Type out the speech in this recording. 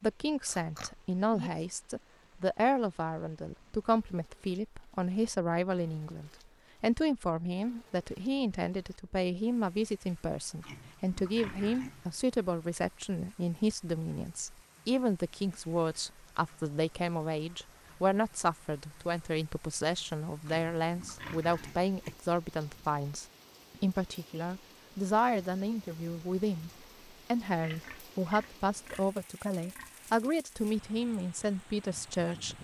The king sent, in all haste, the Earl of Arundel to compliment Philip on his arrival in England, and to inform him that he intended to pay him a visit in person, and to give him a suitable reception in his dominions. Even the king's wards, after they came of age, were not suffered to enter into possession of their lands without paying exorbitant fines. In particular, desired an interview with him, and Harry, who had passed over to Calais, agreed to meet him in St. Peter's Church